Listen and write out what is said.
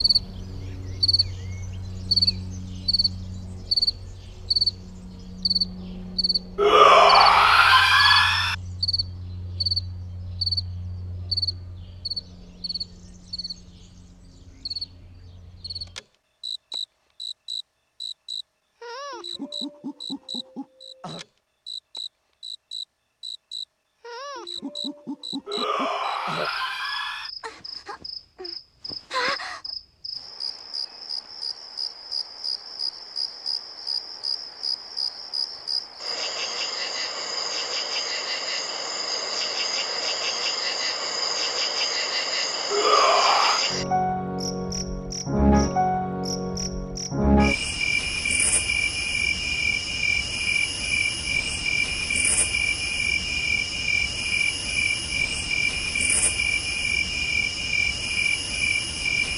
(no speech)